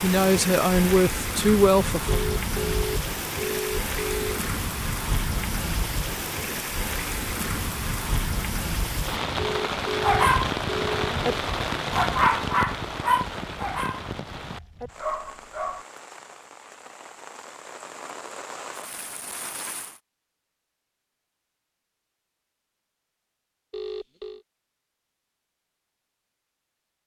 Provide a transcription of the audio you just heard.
She knows her own worth too well for